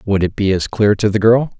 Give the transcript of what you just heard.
Would it be as clear to the girl?